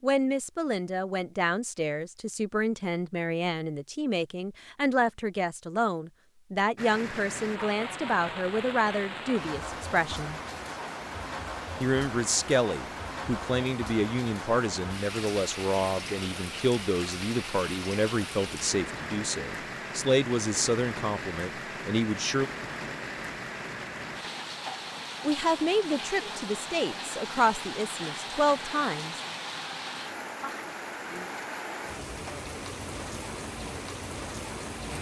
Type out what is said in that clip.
When Miss Belinda went downstairs to superintend Marianne in the tea-making and left her guest alone, that young person glanced about her with a rather dubious expression. He remembered Skelly, who, claiming to be a Union partisan, nevertheless robbed and even killed those of either party whenever he felt it safe to do so. Slade was his Southern complement, and he would surely... We have made the trip to the States across the isthmus 12 times.